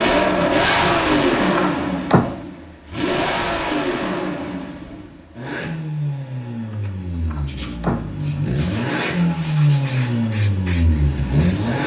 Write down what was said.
(no speech)